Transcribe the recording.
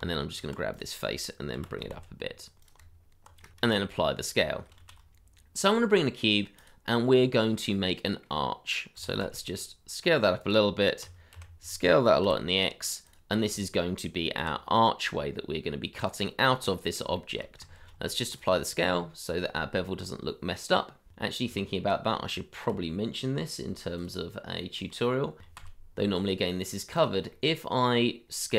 And then I'm just going to grab this face and then bring it up a bit. And then apply the scale. So I'm going to bring the cube and we're going to make an arch. So let's just scale that up a little bit, scale that a lot in the X, and this is going to be our archway that we're going to be cutting out of this object. Let's just apply the scale so that our bevel doesn't look messed up. Actually, thinking about that, I should probably mention this in terms of a tutorial. Though normally, again, this is covered. If I scale